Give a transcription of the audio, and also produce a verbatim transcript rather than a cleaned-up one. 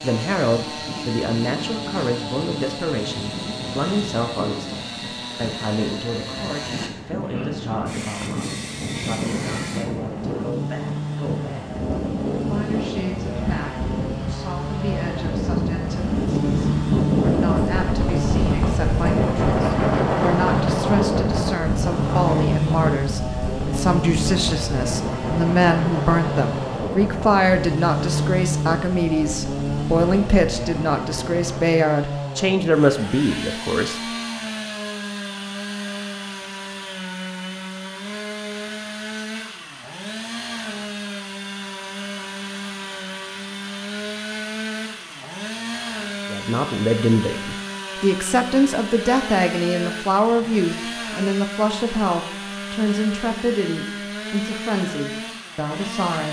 Then Harold, with the unnatural courage born of desperation, flung himself on his deck, and climbing into the cart, fell into shot at the bottom. Shot his head wanted to go back, go back. Minor shades of black soften the edge of such antitheses, are not apt to be seen except by neutrals, who are not distressed to discern some folly in martyrs, and some judiciousness in the men who burnt them. Greek fire did not disgrace Archimedes. Boiling pitch did not disgrace Bayard. Change there must be, of course. But not lived in vain. The acceptance of the death agony in the flower of youth and in the flush of health turns intrepidity into frenzy, without a sign.